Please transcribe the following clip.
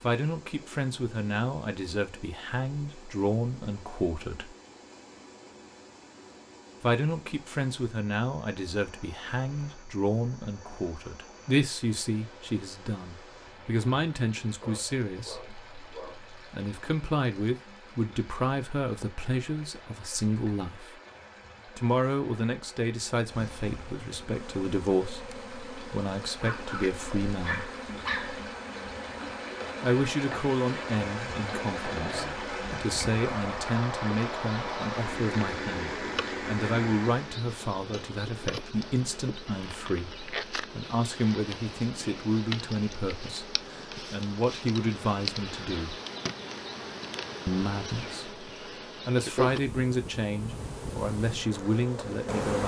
If I do not keep friends with her now, I deserve to be hanged, drawn, and quartered. If I do not keep friends with her now, I deserve to be hanged, drawn, and quartered. This, you see, she has done, because my intentions grew serious, and if complied with, would deprive her of the pleasures of a single life. Tomorrow or the next day decides my fate with respect to the divorce, when I expect to be a free man. I wish you to call on N in confidence, and to say I intend to make her an offer of my hand, and that I will write to her father to that effect the instant I am free, and ask him whether he thinks it will be to any purpose, and what he would advise me to do. Madness. Unless Friday brings a change, or unless she's willing to let me go